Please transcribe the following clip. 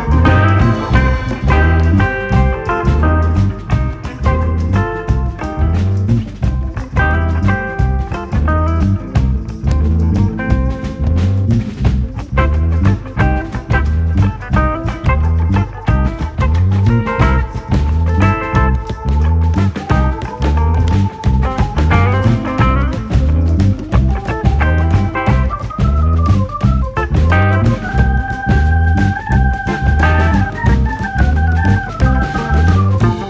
(no speech)